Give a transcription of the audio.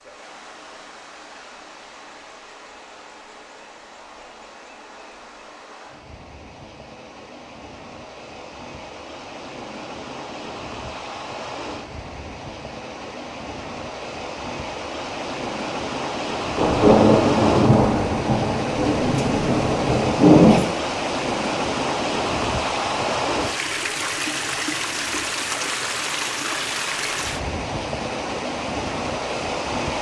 (no speech)